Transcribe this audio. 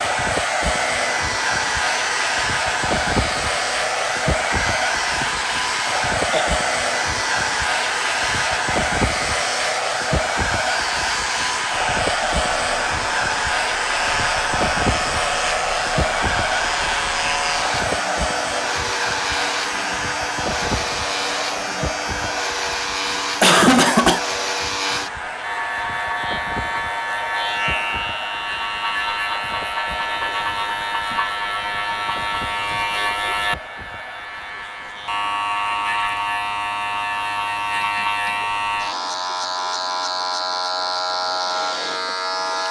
(no speech)